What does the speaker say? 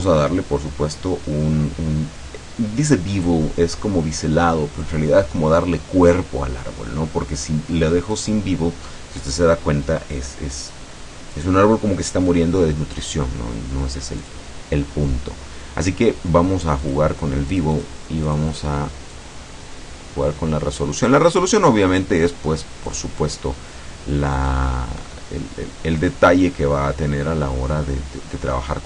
Vamos a darle, por supuesto, dice vivo, es como biselado, pero en realidad es como darle cuerpo al árbol, ¿no? Porque si le dejo sin vivo, si usted se da cuenta, es un árbol como que se está muriendo de desnutrición, ¿no? No ese es el punto. Así que vamos a jugar con el vivo y vamos a jugar con la resolución. La resolución obviamente es, pues, por supuesto, el detalle que va a tener a la hora de trabajar